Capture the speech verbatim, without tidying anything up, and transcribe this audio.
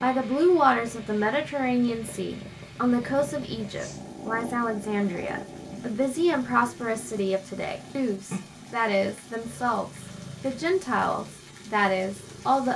By the blue waters of the Mediterranean Sea, on the coast of Egypt, lies Alexandria, a busy and prosperous city of today. Jews, that is, themselves, the Gentiles, that is, all the